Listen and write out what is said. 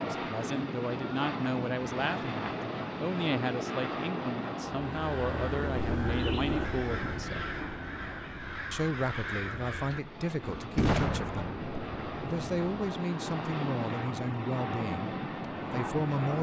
was pleasant, though I did not know what I was laughing at. Only I had a slight inkling that somehow or other I had made a mighty fool of myself. So rapidly that I find it difficult to keep touch of them, but as they always mean something more than his own well-being, they form a more